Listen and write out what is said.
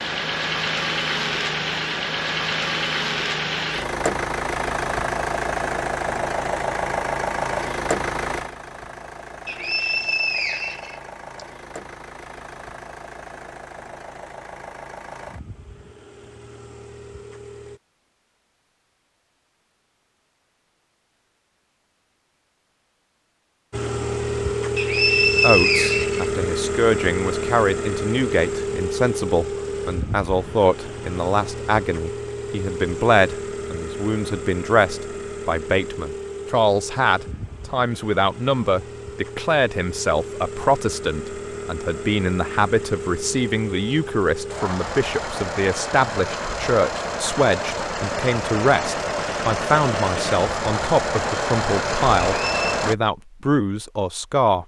Oates, after his scourging, was carried into Newgate insensible, and, as all thought, in the last agony. He had been bled, and his wounds had been dressed by Bateman. Charles had, times without number, declared himself a Protestant, and had been in the habit of receiving the Eucharist from the bishops of the established church, Swedge, and came to rest. I found myself on top of the crumpled pile, without bruise or scar.